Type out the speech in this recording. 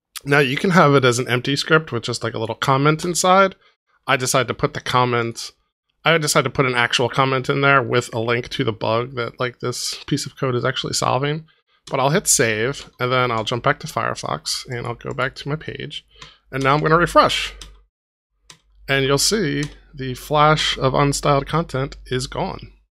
Now you can have it as an empty script with just like a little comment inside. I decided to put the comment. I decided to put an actual comment in there with a link to the bug that like this piece of code is actually solving. But I'll hit save, and then I'll jump back to Firefox, and I'll go back to my page. And now I'm going to refresh. And you'll see the flash of unstyled content is gone.